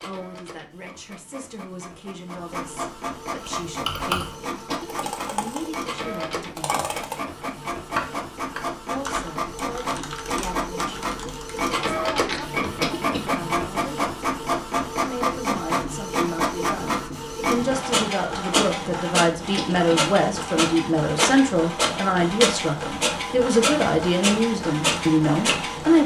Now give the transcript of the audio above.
Oh, it was that wretch, her sister, who has occasioned all this. But she should pay for it. I needed to turn out to be also, the affirmation. Something must be done. In justice about to the brook that divides Deep Meadows West from Deep Meadows Central, an idea struck him. It was a good idea and amused him, do you know?